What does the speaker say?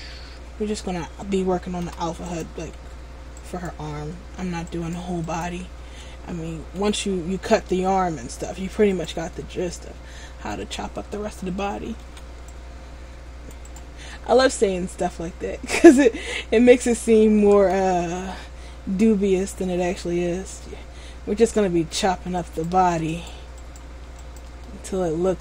We're just gonna be working on the alpha HUD, like, for her arm. I'm not doing the whole body. I mean, once you cut the arm and stuff, you pretty much got the gist of how to chop up the rest of the body. I love saying stuff like that because it makes it seem more dubious than it actually is. We're just going to be chopping up the body until it looks